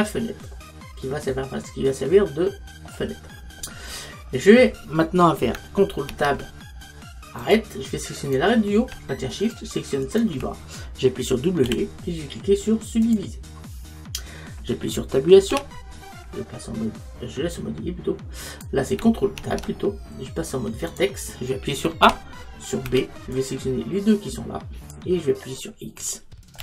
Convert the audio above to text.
fenêtre, qui va servir de fenêtre. Et je vais maintenant faire CTRL Tab, arrête, je vais sélectionner l'arête du haut, je retiens Shift, je sélectionne celle du bas, j'appuie sur W et je vais cliquer sur subdiviser. J'appuie sur tabulation, je laisse en mode I plutôt, là c'est CTRL Tab plutôt, je passe en mode vertex, je vais appuyer sur A, sur B, je vais sélectionner les deux qui sont là, et je vais appuyer sur X.